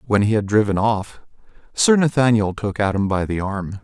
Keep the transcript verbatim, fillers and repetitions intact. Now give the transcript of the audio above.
When he had driven off, Sir Nathaniel took Adam by the arm.